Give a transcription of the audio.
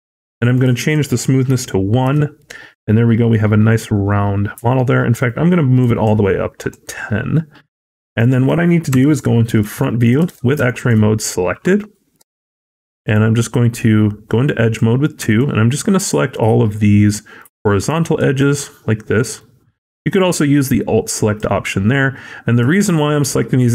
And I'm going to change the smoothness to 1. And there we go. We have a nice round model there. In fact, I'm going to move it all the way up to 10. And then what I need to do is go into front view with X-ray mode selected. And I'm just going to go into edge mode with 2. And I'm just going to select all of these horizontal edges like this. You could also use the Alt Select option there. And the reason why I'm selecting these